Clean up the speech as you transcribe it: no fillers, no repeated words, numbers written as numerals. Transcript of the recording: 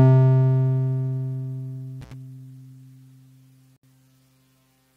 (no speech)